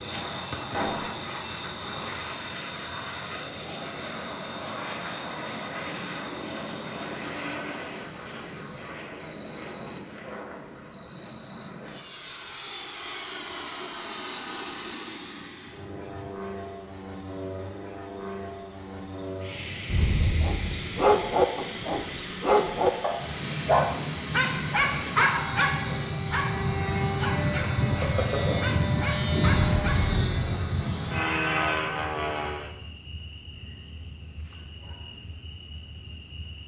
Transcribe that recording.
(no speech)